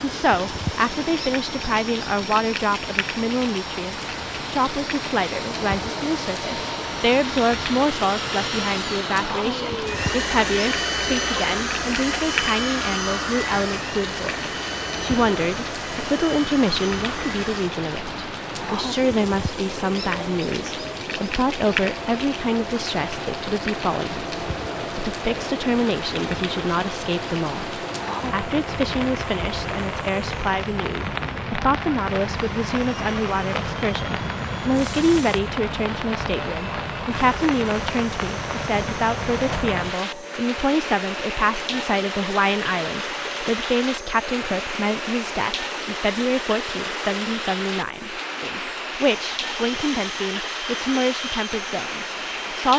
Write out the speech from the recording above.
So, after they finish depriving our water drop of its mineral nutrients, Metropolis' slider rises to the surface, there absorbs more salts left behind through evaporation, gets heavier, sinks again, and brings those tiny animals new elements to absorb. She wondered, with little intermission, what could be the reason of it. Was sure there must be some bad news, and thought over every kind of distress that could have befallen him, with a fixed determination that he should not escape them all. After its fishing was finished and its air supply renewed, it thought the Nautilus would resume its underwater excursion, and I was getting ready to return to my stateroom, when Captain Nemo turned to me and said without further preamble, "On the 27th it passed in sight of the Hawaiian Islands, where the famous Captain Cook met his death on February 14, 1779, which, when condensing, would submerge the temperate zone.